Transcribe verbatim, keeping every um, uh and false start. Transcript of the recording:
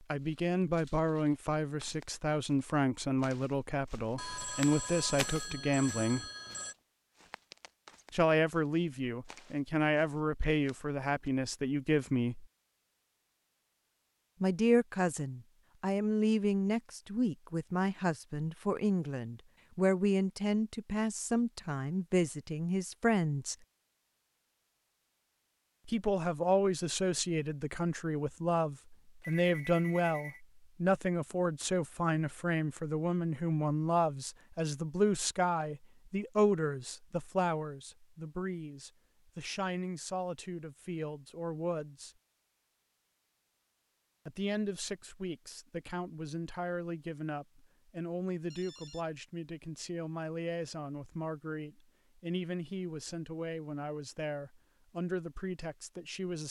I began by borrowing five or six thousand francs on my little capital, and with this I took to gambling. Shall I ever leave you, and can I ever repay you for the happiness that you give me? My dear cousin, I am leaving next week with my husband for England, where we intend to pass some time visiting his friends. People have always associated the country with love, and they have done well. Nothing affords so fine a frame for the woman whom one loves as the blue sky, the odors, the flowers, the breeze, the shining solitude of fields or woods. At the end of six weeks, the Count was entirely given up, and only the Duke obliged me to conceal my liaison with Marguerite, and even he was sent away when I was there, under the pretext that she was a